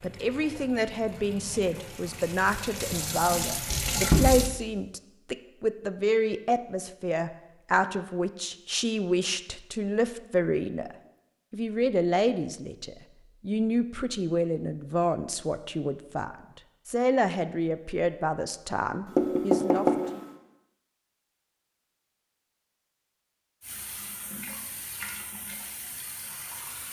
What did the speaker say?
But everything that had been said was benighted and vulgar. The place seemed thick with the very atmosphere out of which she wished to lift Verena. If you read a lady's letter, you knew pretty well in advance what you would find. Sailor had reappeared by this time, his lofty.